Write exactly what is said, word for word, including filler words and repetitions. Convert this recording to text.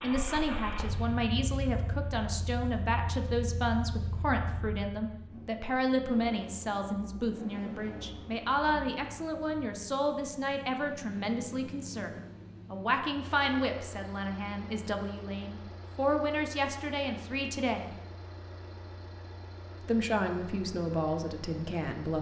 In the sunny patches, one might easily have cooked on a stone a batch of those buns with Corinth fruit in them that Paralipomenes sells in his booth near the bridge. May Allah, the Excellent One, your soul this night ever tremendously conserve. A whacking fine whip, said Lenehan, is W. Lane. Four winners yesterday and three today. Them shying a few snowballs at a tin can below